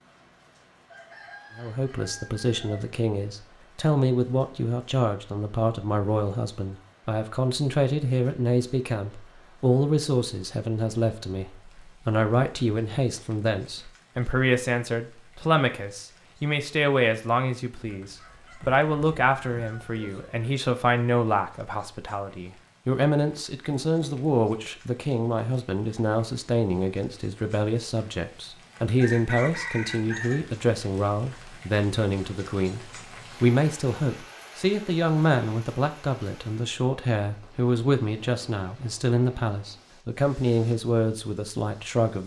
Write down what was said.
How hopeless the position of the king is. Tell me with what you are charged on the part of my royal husband. I have concentrated here at Naseby camp all the resources heaven has left to me, and I write to you in haste from thence. And Piraeus answered, Telemachus, you may stay away as long as you please, but I will look after him for you, and he shall find no lack of hospitality. Your Eminence, it concerns the war which the king, my husband, is now sustaining against his rebellious subjects. And he is in Paris, continued he, addressing Raoul, then turning to the queen. We may still hope. See if the young man with the black doublet and the short hair, who was with me just now, is still in the palace. Accompanying his words with a slight shrug of